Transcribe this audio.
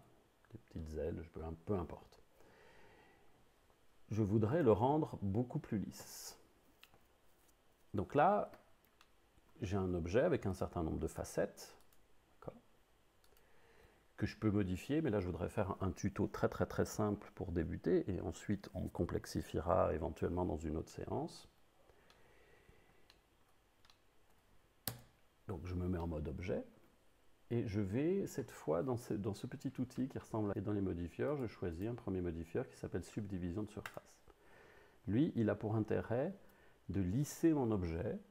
des petites ailes, peu importe. Je voudrais le rendre beaucoup plus lisse. Donc là, j'ai un objet avec un certain nombre de facettes que je peux modifier, mais là je voudrais faire un tuto très simple pour débuter, et ensuite on complexifiera éventuellement dans une autre séance. Donc je me mets en mode objet, et je vais cette fois dans ce petit outil qui ressemble à... dans les modifieurs, je choisis un premier modifieur qui s'appelle subdivision de surface. Lui, il a pour intérêt de lisser mon objet